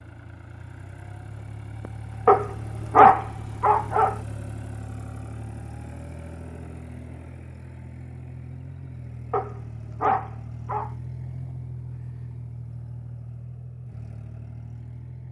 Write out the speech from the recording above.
(no speech)